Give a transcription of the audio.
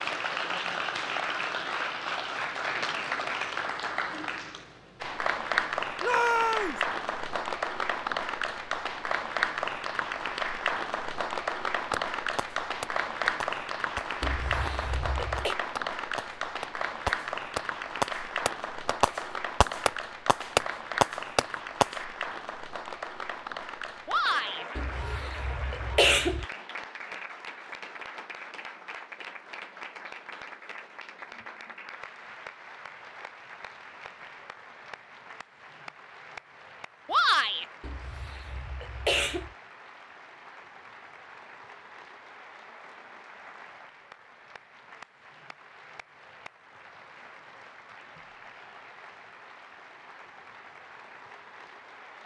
(no speech)